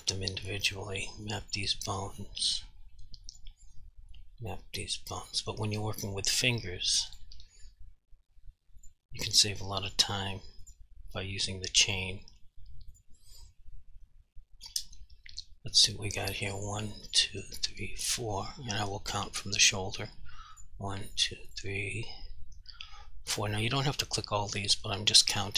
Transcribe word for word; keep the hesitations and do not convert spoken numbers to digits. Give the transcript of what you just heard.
them individually, map these bones, map these bones. But when you're working with fingers, you can save a lot of time by using the chain. Let's see what we got here. One, two, three, four, and I will count from the shoulder. One, two, three, four. Now you don't have to click all these, but I'm just counting.